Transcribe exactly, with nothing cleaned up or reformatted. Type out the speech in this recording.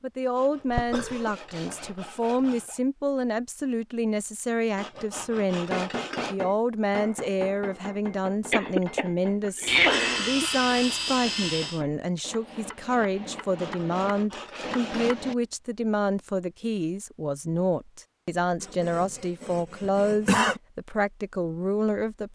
But the old man's reluctance to perform this simple and absolutely necessary act of surrender, the old man's air of having done something tremendous, these signs frightened Edwin and shook his courage for the demand, compared to which the demand for the keys was naught. His aunt's generosity for clothes, the practical ruler of the